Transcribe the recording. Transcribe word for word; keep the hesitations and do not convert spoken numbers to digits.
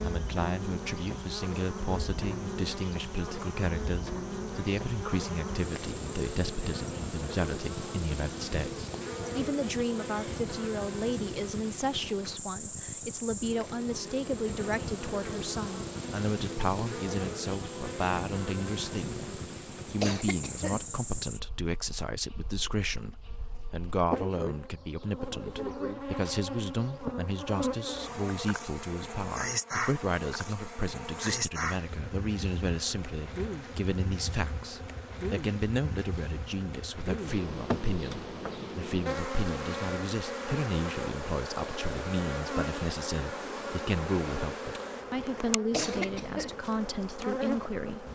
I'm inclined to attribute the singular paucity of distinguished political characters to the ever-increasing activity of the despotism of the majority in the United States. Even the dream of our fifty-year-old lady is an incestuous one, its libido unmistakably directed toward her son. Unlimited power is in itself a bad and dangerous thing. Human beings are not competent to exercise it with discretion, and God alone can be omnipotent, because his wisdom and his justice are always equal to his power. If great writers have not at present existed in America, the reason is very simply given in these facts. There can be no literary genius without freedom of opinion, and freedom of opinion does not exist. Tyranny usually employs arbitrary means, but if necessary, it can rule without them. Might have been elucidated as to content through inquiry.